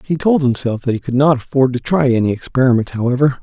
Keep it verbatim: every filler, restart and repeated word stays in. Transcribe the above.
He told himself that he could not afford to try any experiment, however.